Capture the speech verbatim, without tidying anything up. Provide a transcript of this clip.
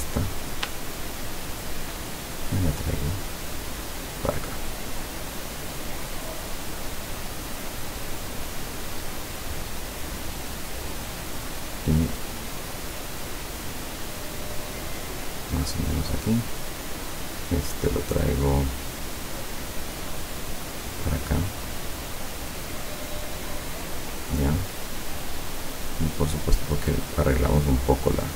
Menetrei varga. Ini más o menos aquí. Este lo traigo para acá. Ya. Y por supuesto porque arreglamos un poco la